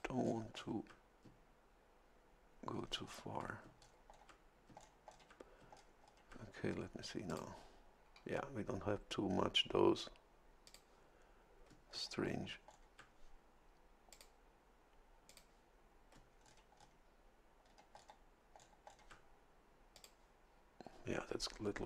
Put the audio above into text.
don't want to go too far. Okay, let me see now. Yeah, we don't have too much those strange yeah, that's a little